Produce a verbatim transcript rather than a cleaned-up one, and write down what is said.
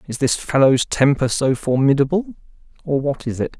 Is this fellow's temper so formidable, or what is it?